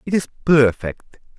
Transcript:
It is perfect.